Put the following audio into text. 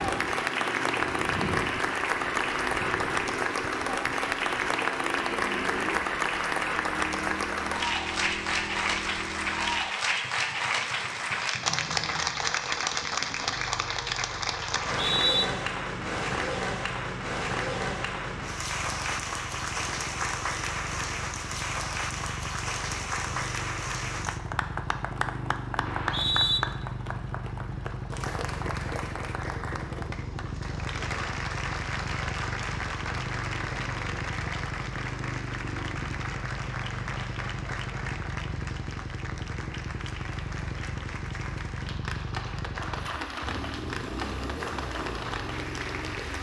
(no speech)